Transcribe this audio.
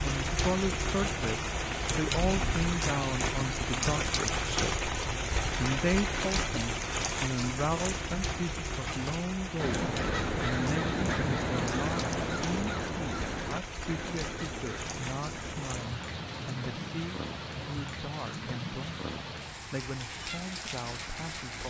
On a solid surface, they all came down onto the doctor's ship, and they told him to unravel some pieces of long rope and make them into a large green tree as quickly as he could, not tonight, and the tree grew dark and black, like when a storm cloud passes